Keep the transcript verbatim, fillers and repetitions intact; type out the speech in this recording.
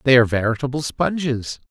They are veritable sponges.